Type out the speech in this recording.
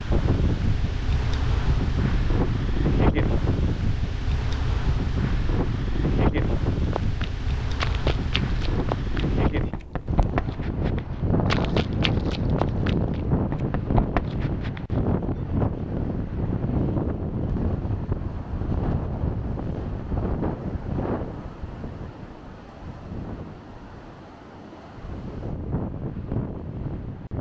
Mhm. Mhm. Mhm.